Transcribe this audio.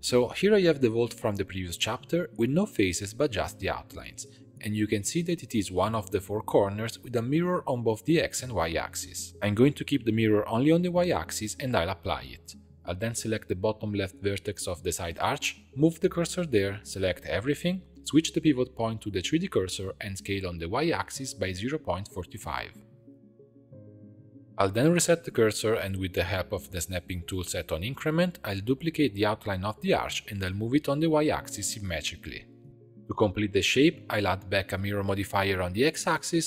So here I have the vault from the previous chapter with no faces but just the outlines, and you can see that it is one of the 4 corners with a mirror on both the X and Y axis. I'm going to keep the mirror only on the Y axis and I'll apply it. I'll then select the bottom left vertex of the side arch, move the cursor there, select everything, switch the pivot point to the 3D cursor and scale on the Y axis by 0.45. I'll then reset the cursor and with the help of the snapping tool set on increment, I'll duplicate the outline of the arch and I'll move it on the Y axis symmetrically. To complete the shape, I'll add back a mirror modifier on the X axis